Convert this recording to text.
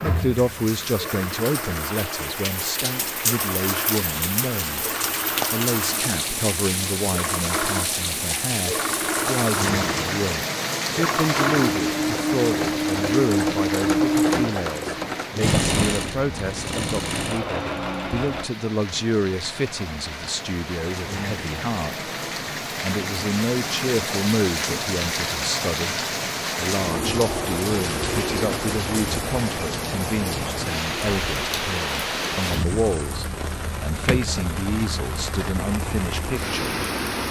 Rudolph was just going to open his letters when a stout, middle-aged woman in mourning, a lace cap covering the widening parting of her hair, gliding into the room. He had been deluded, defrauded, and ruined by those wicked females. Making a protest and Dr. Peter, he looked at the luxurious fittings of the studio with a heavy heart, and it was in no cheerful mood that he entered his study. A large, lofty room, fitted up with a view to comfort, convenience, and elegant appearance, hung on the walls, and facing the easel stood an unfinished picture,